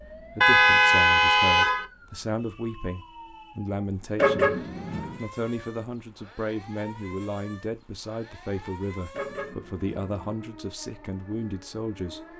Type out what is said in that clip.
A different sound is heard, the sound of weeping and lamentation, not only for the hundreds of brave men who were lying dead beside the fatal river, but for the other hundreds of sick and wounded soldiers